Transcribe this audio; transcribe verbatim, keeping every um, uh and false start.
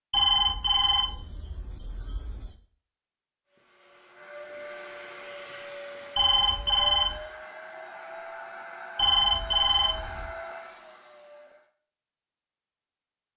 (no speech)